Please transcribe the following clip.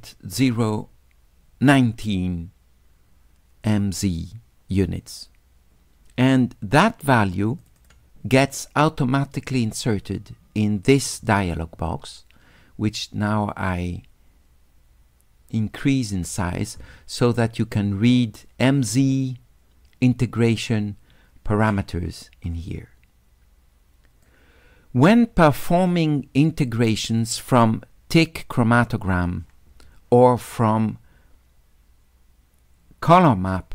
0.019 MZ units. And that value gets automatically inserted in this dialog box, which now I increase in size so that you can read MZ integration parameters in here. When performing integrations from tick chromatogram or from color map